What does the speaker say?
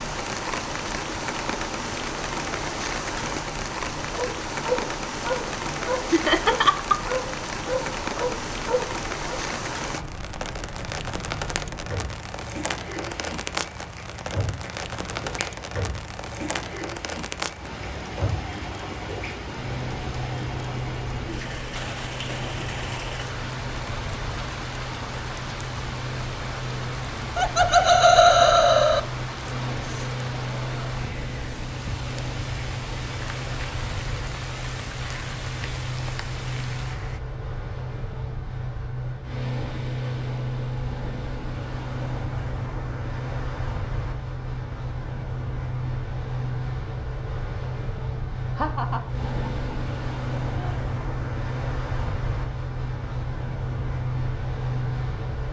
(no speech)